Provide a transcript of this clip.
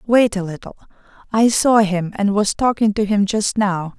Wait a little. I saw him and was talking to him just now.